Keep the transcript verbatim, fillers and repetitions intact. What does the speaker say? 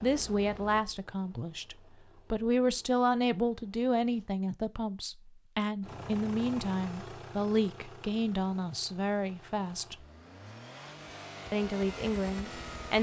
This we at last accomplished, but we were still unable to do anything at the pumps, and in the meantime the leak gained on us very fast. To leave England, and